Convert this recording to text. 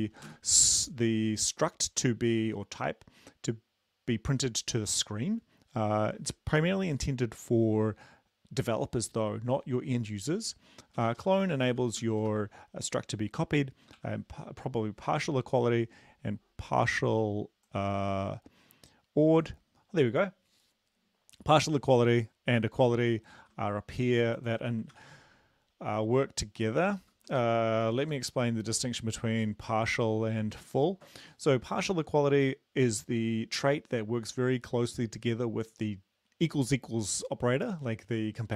struct to be, or type to be printed to the screen. It's primarily intended for developers though, not your end users. Clone enables your struct to be copied, and probably partial equality and partial ORD. There we go. Partial equality and equality are a pair that work together. Let me explain the distinction between partial and full. So partial equality is the trait that works very closely together with the equals operator, like the